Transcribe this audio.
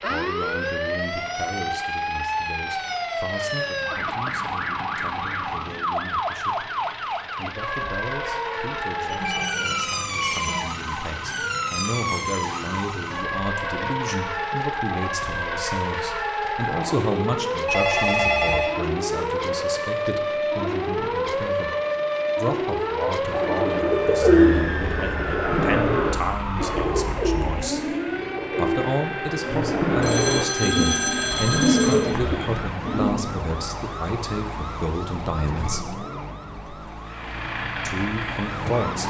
Around the room the parrots recognized the birds, fastened at the buttons of a wooden tumbler prevailing at the ship, and above the barrels 3 telegraphs of all sizes hovered in green pegs. I know how very liable we are to delusion in what relates to ourselves, and also how much the judgments of our friends are to be suspected rather than even clever. Drop of water falling at the sea would have made 10 times as much noise. After all, it is possible I am mistaken, and it is but a little drop of glass perhaps that I take for gold and diamonds. 2 fond thoughts